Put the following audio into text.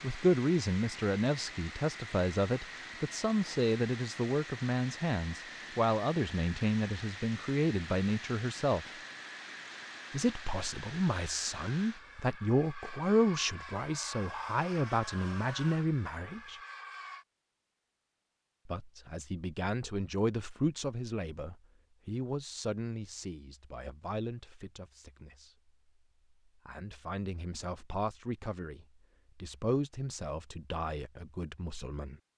With good reason Mr. Anevsky testifies of it, but some say that it is the work of man's hands, while others maintain that it has been created by nature herself. Is it possible, my son, that your quarrel should rise so high about an imaginary marriage? But as he began to enjoy the fruits of his labor, he was suddenly seized by a violent fit of sickness, and finding himself past recovery, disposed himself to die a good Mussulman.